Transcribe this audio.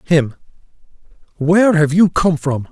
Him. Where have you come from?